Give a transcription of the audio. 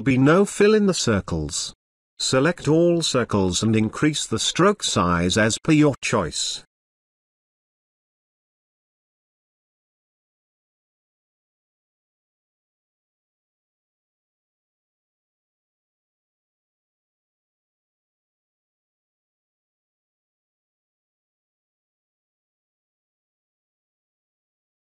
be no fill in the circles. Select all circles and increase the stroke size as per your choice.